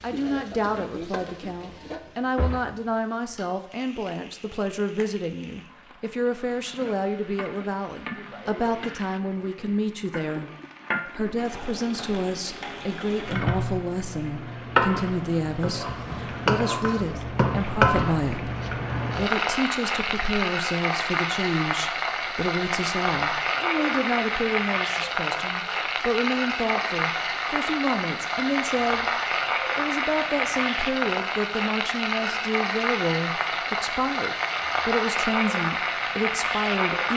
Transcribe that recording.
"I do not doubt it," replied the Count, "and I will not deny myself and Blanche the pleasure of visiting you, if your affairs should allow you to be at La Vallée, about the time when we can meet you there." "Her death presents to us a great and awful lesson," continued the abbess. "Let us read it, and profit by it. Let it teach us to prepare ourselves for the change that awaits us all." Emily did not appear to notice this question, but remained thoughtful for a few moments, and then said, "It was about that same period that the Marchioness de Villeroi expired, but it was transient. It expired